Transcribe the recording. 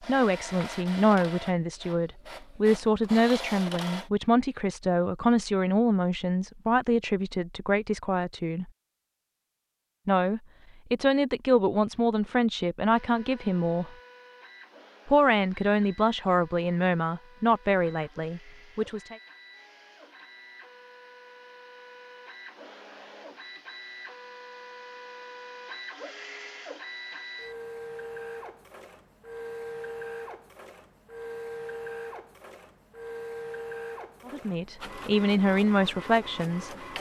"No, Excellency, no," returned the steward, with a sort of nervous trembling, which Monte Cristo, a connoisseur in all emotions, rightly attributed to great disquietude. "No, it's only that Gilbert wants more than friendship, and I can't give him more." Poor Anne could only blush horribly and murmur, "Not very lately," which was taken. Admit, even in her inmost reflections,